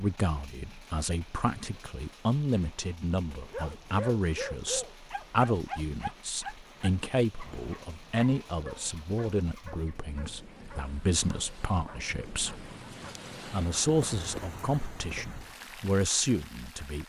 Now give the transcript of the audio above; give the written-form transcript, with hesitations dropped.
regarded as a practically unlimited number of avaricious adult units incapable of any other subordinate groupings than business partnerships, and the sources of competition were assumed to be